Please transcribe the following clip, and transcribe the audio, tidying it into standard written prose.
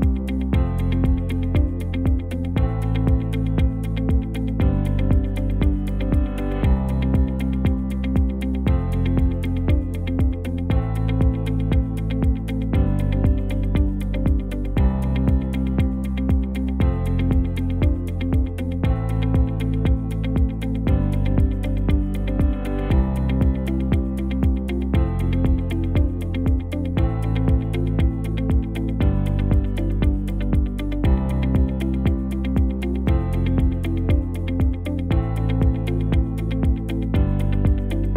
(no speech)